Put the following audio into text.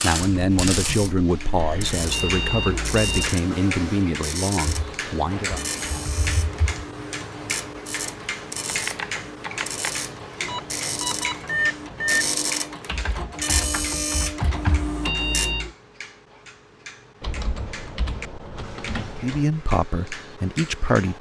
Now and then one of the children would pause as the recovered thread became inconveniently long. Wind it up. Baby and Popper, and each party